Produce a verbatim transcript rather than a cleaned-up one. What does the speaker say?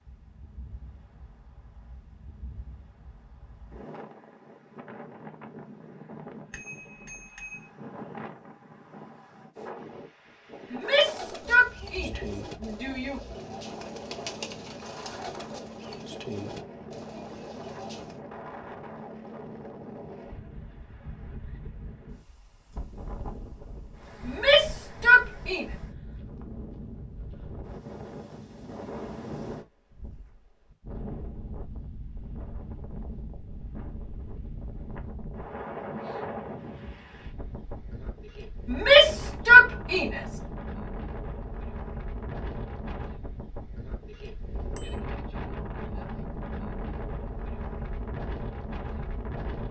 Mister Pete, do you? Steve. Mister Pete. Mister Penis.